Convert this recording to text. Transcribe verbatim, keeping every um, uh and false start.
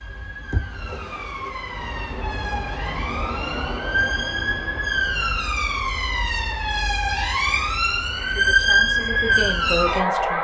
The chances of the game go against her.